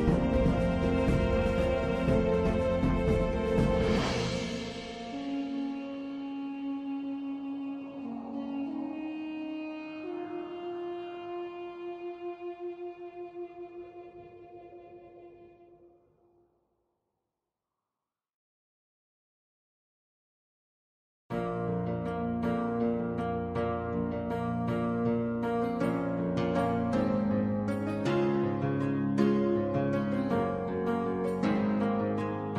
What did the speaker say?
(no speech)